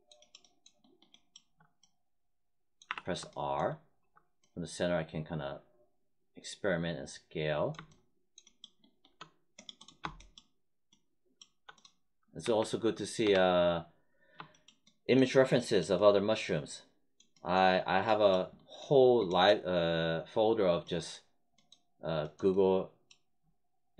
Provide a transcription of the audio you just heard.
Press R. From the center, I can kind of experiment and scale. It's also good to see image references of other mushrooms. I have a whole folder of just Google